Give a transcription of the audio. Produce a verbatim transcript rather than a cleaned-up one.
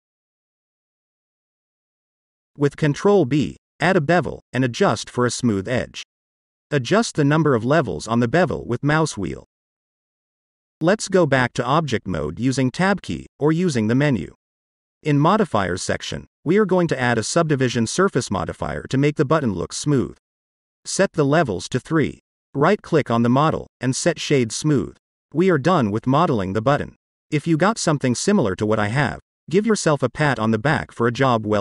With Control B, add a bevel, and adjust for a smooth edge. Adjust the number of levels on the bevel with mouse wheel. Let's go back to object mode using Tab key, or using the menu. In Modifiers section, we are going to add a subdivision surface modifier to make the button look smooth. Set the levels to three. Right-click on the model, and set Shade Smooth. We are done with modeling the button. If you got something similar to what I have, give yourself a pat on the back for a job well